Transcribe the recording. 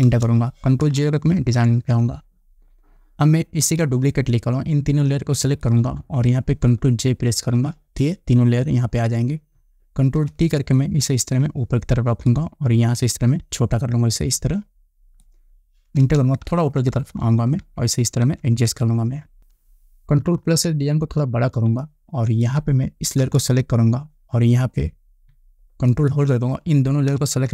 Inter करूँगा, Ctrl J रख मैं डिज़ाइन पे आऊँगा। अब मैं इसी का डुप्लीकेट लेकर आऊँ, इन तीनों लेयर को सेलेक्ट करूँगा और यहाँ पे Ctrl J प्रेस करूँगा तो ये तीनों लेयर यहाँ पे आ जाएंगे। Ctrl T करके मैं इसे इस तरह में ऊपर की तरफ रखूँगा और यहाँ से इस तरह में छोटा कर लूँगा, इसे इस तरह इंटर करूँगा, थोड़ा ऊपर की तरफ आऊँगा मैं और इसे इस तरह में एडजस्ट कर लूँगा मैं। Ctrl+ से डिज़ाइन को थोड़ा बड़ा करूँगा और यहाँ पे मैं इस लेयर को सेलेक्ट करूँगा और यहाँ पे कंट्रोल होल्ड कर दूँगा, इन दोनों लेयर को सेलेक्ट